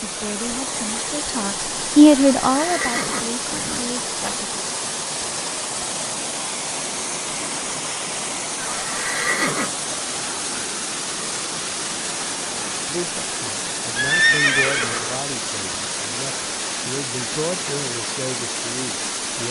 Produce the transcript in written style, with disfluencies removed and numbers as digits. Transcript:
Before they had finished their talk, he had heard all about the blue fairies. had not been dead in the body cage, and yet he had been tortured and was so disbelieved.